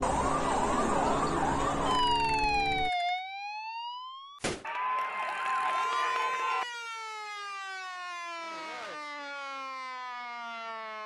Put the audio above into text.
(no speech)